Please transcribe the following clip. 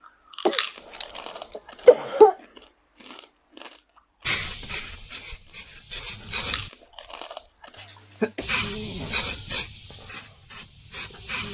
(no speech)